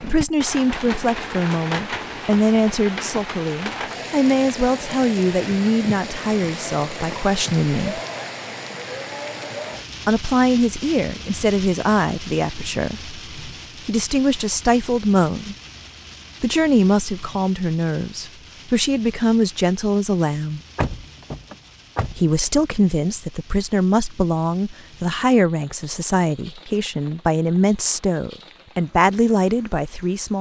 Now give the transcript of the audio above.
The prisoner seemed to reflect for a moment, and then answered sulkily, "I may as well tell you that you need not tire yourself by questioning me." On applying his ear instead of his eye to the aperture, he distinguished a stifled moan. The journey must have calmed her nerves, for she had become as gentle as a lamb. He was still convinced that the prisoner must belong to the higher ranks of society, by an immense stove, and badly lighted by 3 small